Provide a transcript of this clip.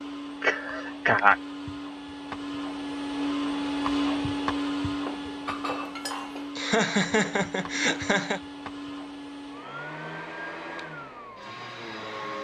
Caraca.